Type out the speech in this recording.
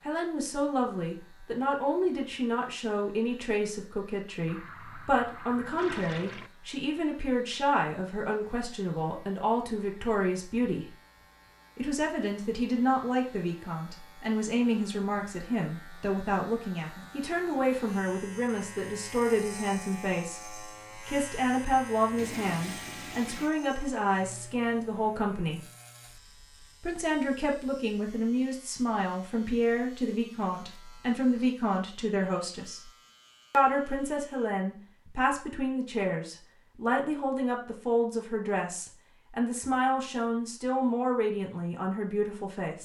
Hélène was so lovely that not only did she not show any trace of coquetry, but, on the contrary, she even appeared shy of her unquestionable and all too victorious beauty. It was evident that he did not like the Vicomte, and was aiming his remarks at him, though without looking at him. He turned away from her with a grimace that distorted his handsome face, kissed Anna Pavlovna's hand, and screwing up his eyes, scanned the whole company. Prince Andrew kept looking with an amused smile from Pierre to the Vicomte, and from the Vicomte to their hostess. Daughter Princess Hélène passed between the chairs, lightly holding up the folds of her dress, and the smile shone still more radiantly on her beautiful face.